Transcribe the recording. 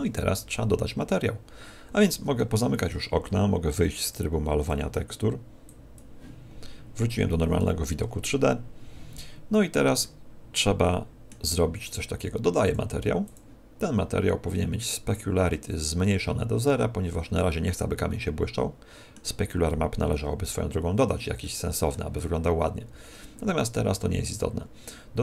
No i teraz trzeba dodać materiał. A więc mogę pozamykać już okna, mogę wyjść z trybu malowania tekstur. Wróciłem do normalnego widoku 3D. No i teraz trzeba zrobić coś takiego. Dodaję materiał. Ten materiał powinien mieć specularity zmniejszone do 0, ponieważ na razie nie chcę, aby kamień się błyszczał. Specular map należałoby swoją drogą dodać jakiś sensowny, aby wyglądał ładnie. Natomiast teraz to nie jest istotne.